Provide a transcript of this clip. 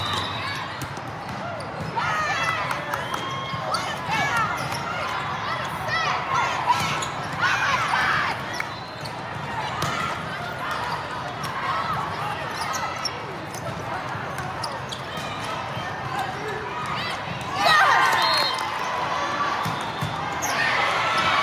(no speech)